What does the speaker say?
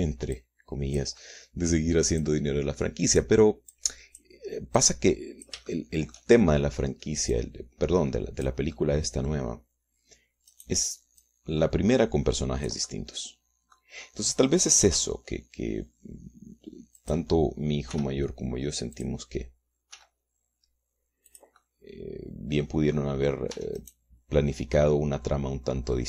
entre comillas, de seguir haciendo dinero de la franquicia. Pero pasa que el tema de la franquicia, de la película esta nueva, es la primera con personajes distintos. Entonces tal vez es eso que tanto mi hijo mayor como yo sentimos que bien pudieron haber planificado una trama un tanto